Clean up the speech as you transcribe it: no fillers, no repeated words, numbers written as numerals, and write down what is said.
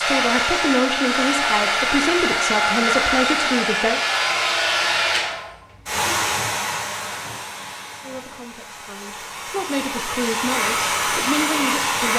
The light put the launch into his head, it presented itself to him as a pleasure to do the very... All other context times. Not made of this crude knowledge, but merely